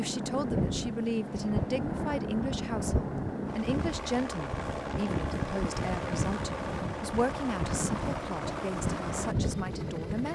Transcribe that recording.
She told them that she believed that in a dignified English household, an English gentleman, even a deposed heir presumptive, was working out a subtle plot against her such as might adorn a